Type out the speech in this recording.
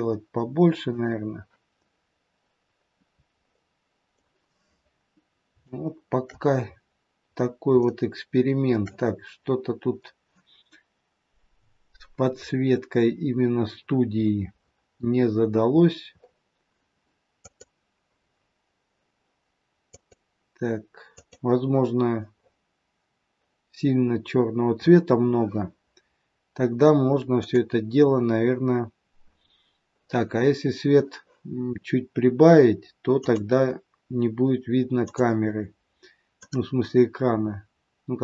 сделать побольше, наверное. Вот пока такой вот эксперимент. Так, что-то тут с подсветкой именно студии не задалось. Так, возможно, сильно черного цвета много. Тогда можно все это дело, наверное... Так, а если свет чуть прибавить, то тогда не будет видно камеры. Ну, в смысле экрана.